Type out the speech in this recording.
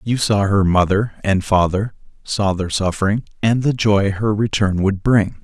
You saw her mother and father, saw their suffering, and the joy her return would bring.